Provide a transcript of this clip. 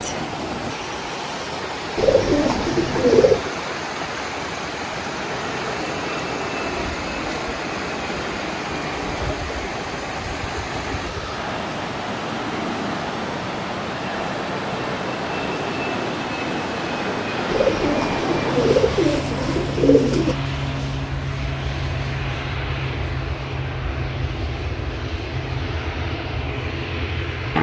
(no speech)